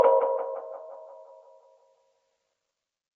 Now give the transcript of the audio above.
(no speech)